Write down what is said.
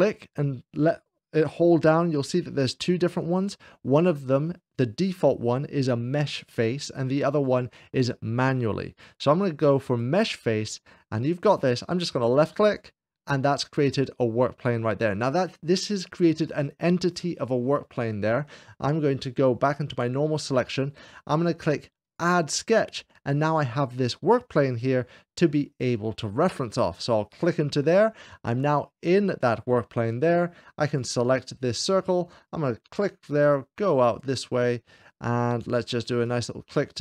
click and let it hold down, you'll see that there's two different ones. One of them, the default one, is a mesh face, and the other one is manually. So I'm going to go for mesh face, and you've got this. I'm just going to left click, and that's created a work plane right there. Now this has created an entity of a work plane there. I'm going to go back into my normal selection. I'm going to click add sketch, and now I have this work plane here to be able to reference off. So I'll click into there. I'm now in that work plane there. I can select this circle. I'm going to click there, go out this way, and let's just do a nice little click to